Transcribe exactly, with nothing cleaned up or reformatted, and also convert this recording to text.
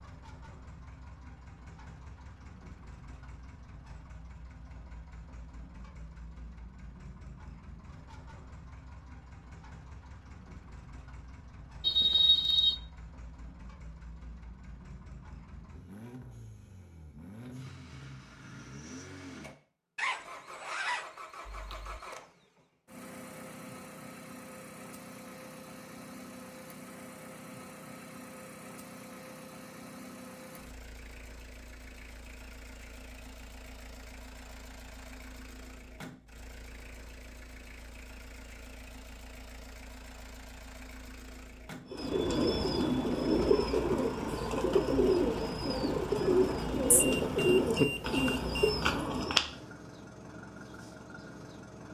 (no speech)